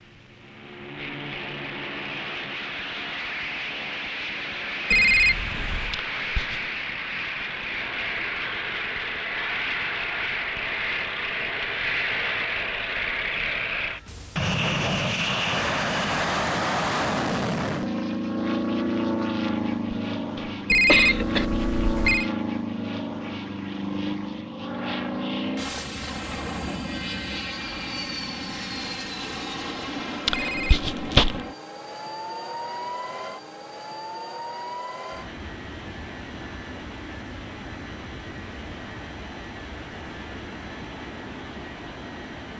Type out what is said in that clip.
(no speech)